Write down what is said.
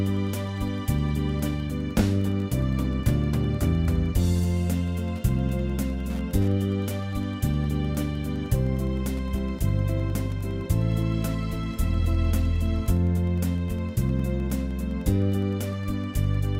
(no speech)